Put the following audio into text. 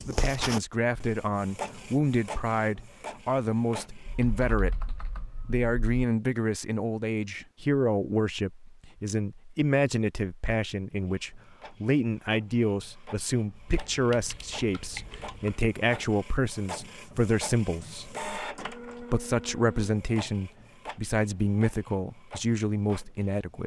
The passions grafted on wounded pride are the most inveterate. They are green and vigorous in old age. Hero worship is an imaginative passion in which latent ideals assume picturesque shapes and take actual persons for their symbols. But such representation, besides being mythical, is usually most inadequate.